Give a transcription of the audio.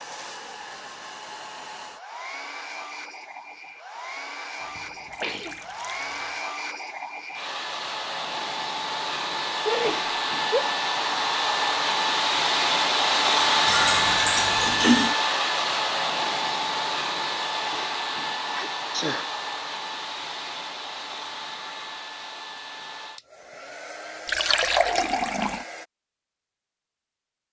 (no speech)